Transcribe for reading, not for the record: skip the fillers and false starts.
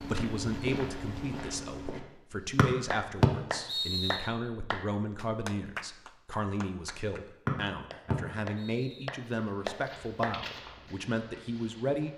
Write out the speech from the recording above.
But he was unable to complete this oath. For 2 days afterwards, in an encounter with the Roman carbineers, Carlini was killed. Now, after having made each of them a respectful bow, which meant that he was ready